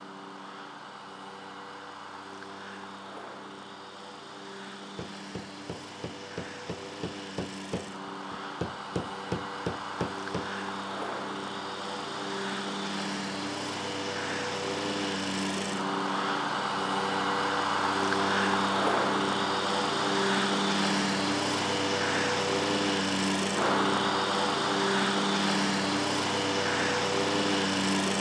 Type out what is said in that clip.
(no speech)